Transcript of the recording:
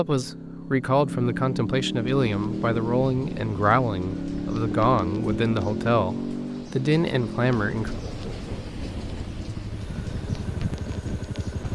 was recalled from the contemplation of Ilium by the rolling and growling of the gong within the hotel. The din and clamor increased.